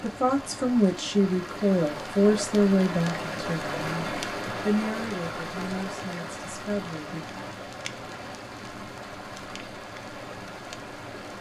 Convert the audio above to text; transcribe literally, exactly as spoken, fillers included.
The thoughts from which she recoiled forced their way back into her mind, and narrated the Henry's night's discovery.